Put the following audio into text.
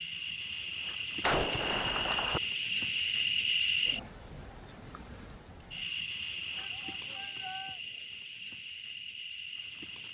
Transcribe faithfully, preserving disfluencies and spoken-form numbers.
(no speech)